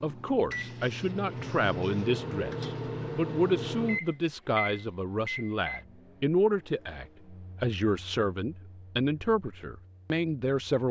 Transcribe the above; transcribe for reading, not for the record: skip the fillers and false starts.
Of course, I should not travel in this dress, but would assume the disguise of a Russian lad, in order to act as your servant and interpreter. Remained there several